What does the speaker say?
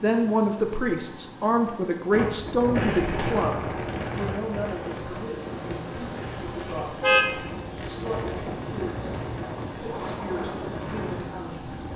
Then one of the priests, armed with a great stone-headed club, for no metal was permitted to be precincts of the god, struck him furiously, put spears to his hand in punishment,